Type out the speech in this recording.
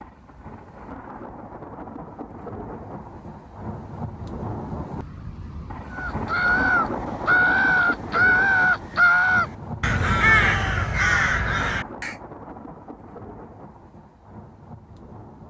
(no speech)